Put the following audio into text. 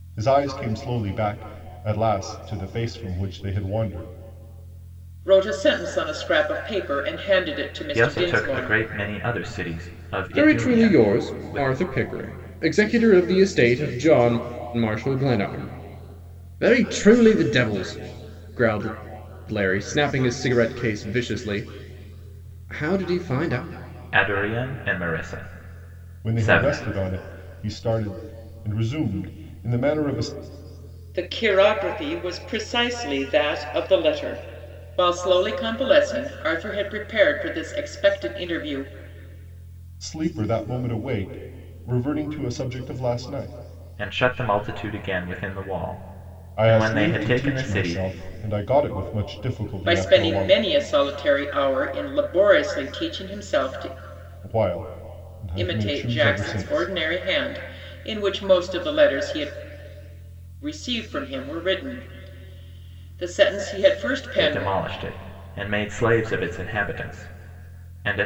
His eyes came slowly back at last to the face from which they had wandered. Wrote a sentence on a scrap of paper and handed it to Mr. Dinsmore. He also took a great many other cities of Very truly yours, Arthur Pickering, executor of the estate of John Marshall Glenarm. Very truly the devil's, growled Larry, snapping his cigarette case viciously. How did he find out? Adorian and Marissa. When they had rested on it, he started and resumed in the manner of a... The chirography was precisely that of the letter. While slowly convalescing, Arthur had prepared for this expected interview. Sleeper that moment awake, reverting to a subject of last night. And shut the multitude again within the wall. And when they had taken the city, and I got it with much difficulty. By spending many a solitary hour in laboriously teaching himself to imitate Jackson's ordinary hand, in which most of the letters he had received from him were written. The sentence he had first penned... They demolished it, and made slaves of its inhabitants.